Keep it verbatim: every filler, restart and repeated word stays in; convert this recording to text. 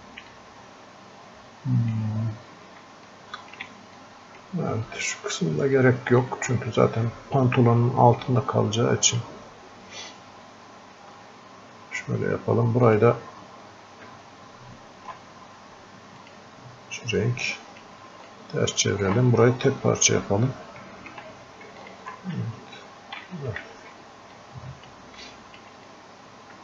Evet, şu kısımda gerek yok çünkü zaten pantolonun altında kalacağı için. Şöyle yapalım. Burayı da şu renk ters çevirelim. Burayı tek parça yapalım. Evet. Evet.